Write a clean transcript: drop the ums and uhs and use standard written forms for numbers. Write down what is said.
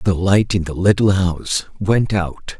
The light in the little house went out.